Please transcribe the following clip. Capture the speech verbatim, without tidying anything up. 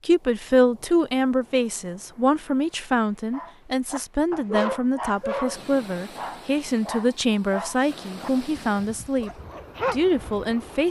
Cupid filled two amber vases, one from each fountain, and suspended them from the top of his quiver, hastened to the chamber of Psyche, whom he found asleep. Dutiful and faithful